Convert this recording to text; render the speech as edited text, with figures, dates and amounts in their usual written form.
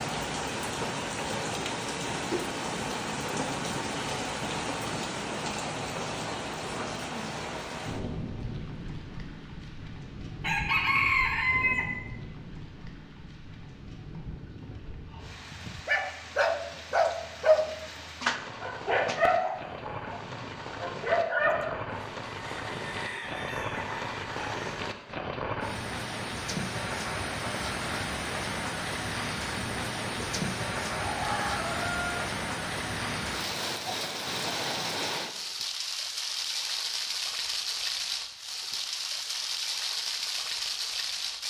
(no speech)